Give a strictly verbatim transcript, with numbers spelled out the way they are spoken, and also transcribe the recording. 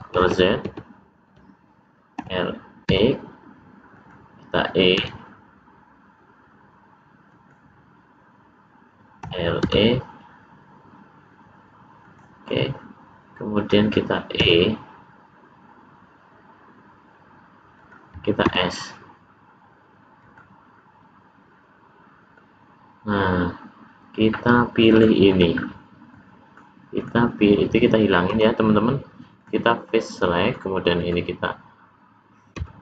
L Z L X kita E L E. Oke, kemudian kita E, kita S. Nah, kita pilih ini, kita pilih itu, kita hilangin ya teman-teman. Kita face select, kemudian ini kita